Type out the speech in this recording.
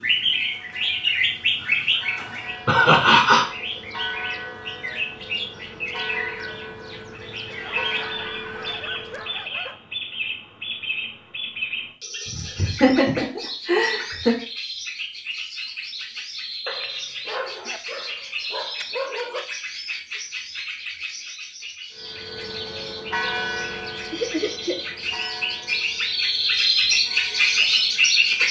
(no speech)